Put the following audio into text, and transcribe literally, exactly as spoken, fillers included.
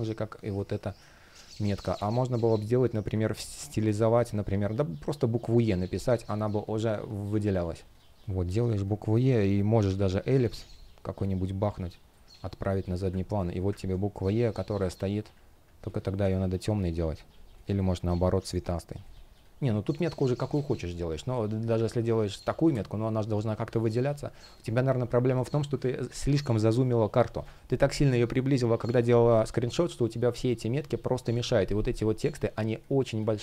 же, как и вот эта метка. А можно было бы сделать, например, стилизовать, например, да просто букву Е написать, она бы уже выделялась. Вот, делаешь букву Е и можешь даже эллипс какой-нибудь бахнуть, отправить на задний план. И вот тебе буква Е, которая стоит, только тогда ее надо темной делать. Или может наоборот цветастой. Не, ну тут метку уже какую хочешь делаешь. Но даже если делаешь такую метку, но она же должна как-то выделяться. У тебя, наверное, проблема в том, что ты слишком зазумила карту. Ты так сильно ее приблизила, когда делала скриншот, что у тебя все эти метки просто мешают. И вот эти вот тексты, они очень большие.